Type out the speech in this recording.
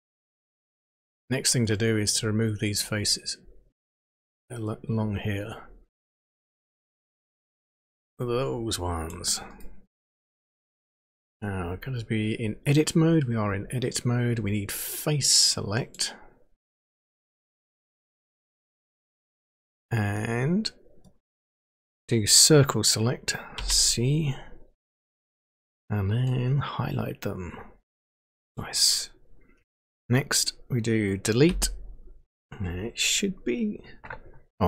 Next thing to do is to remove these faces along here. Those ones. Now, going to be in edit mode. We are in edit mode. We need face select. And do circle select, C, and then highlight them. Nice. Next, we do delete. And it should be